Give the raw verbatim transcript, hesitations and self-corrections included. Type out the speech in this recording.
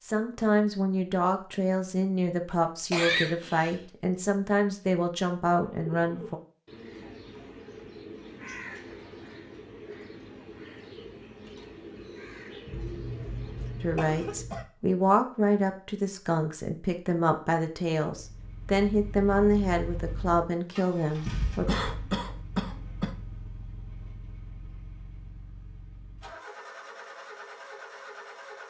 Sometimes when your dog trails in near the pups, you will get a fight, and sometimes they will jump out and run for writes, we walk right up to the skunks and pick them up by the tails, then hit them on the head with a club and kill them.